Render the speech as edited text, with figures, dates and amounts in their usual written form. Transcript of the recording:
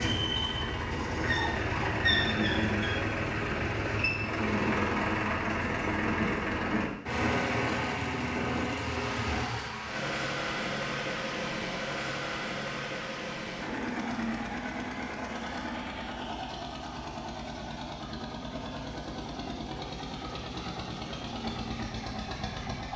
(no speech)